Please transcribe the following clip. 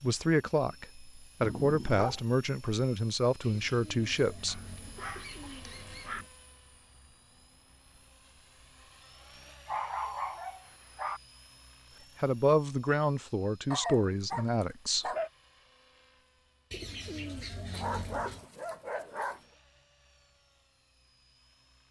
It was 3 o'clock. At 1:15, a merchant presented himself to insure 2 ships. Had above the ground floor 2 stories and attics.